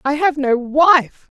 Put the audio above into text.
I have no wife.